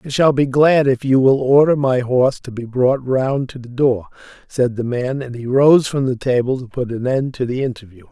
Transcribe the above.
"I shall be glad if you will order my horse to be brought round to the door," said the man, and he rose from the table to put an end to the interview.